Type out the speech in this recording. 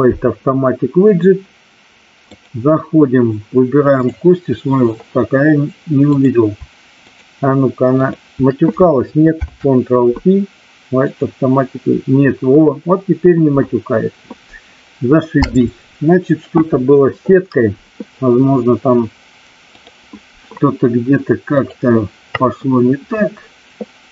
есть Automatic Widget. Заходим, выбираем кости свою. Так, а я не увидел. А ну-ка, она матюкалась? Нет. Ctrl-P. Automatic. Нет. Вот теперь не матюкается. Зашибись. Значит, что-то было с сеткой. Возможно, там что-то где-то как-то пошло не так.